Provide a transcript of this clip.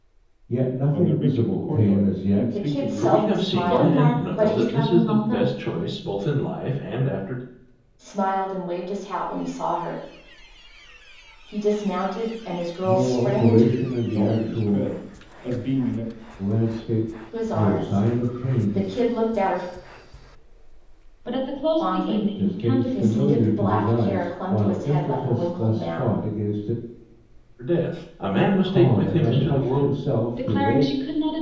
Yet nothing visible came as yet. The kid smiled and waved his hat when he found the best choice both in life and after. Smiled and waved his hat when he saw her. He dismounted and his girls sprang into a beam landscape his arms. The kid looked at her. But at the close of the evening, his heated black hair clung to his head like a wrinkled man. For death, a man was taken with him into the world, declaring she could not